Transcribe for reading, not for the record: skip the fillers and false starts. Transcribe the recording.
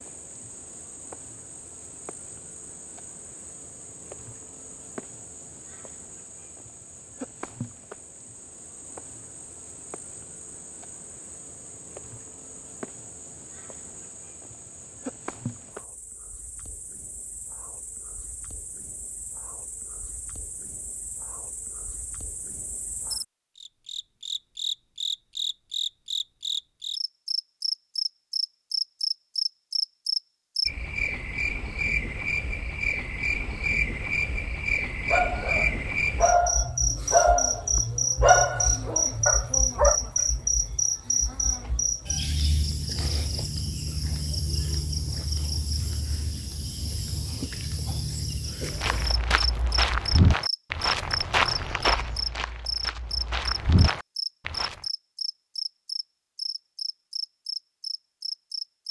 (no speech)